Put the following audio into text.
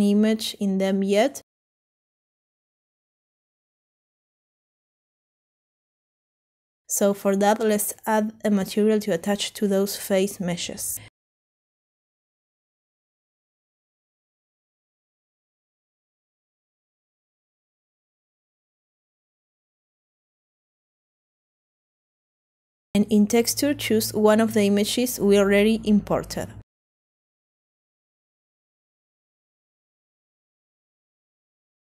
image in them yet. So for that, let's add a material to attach to those face meshes. And in texture, choose one of the images we already imported.